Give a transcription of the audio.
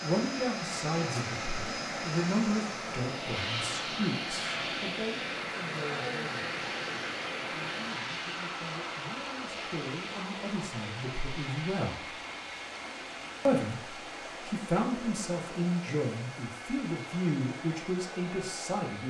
One of the other sides of it is a number of dog-blind streets. On the other side of the pit as well. However, he found himself enjoying a field of view which was a decidedly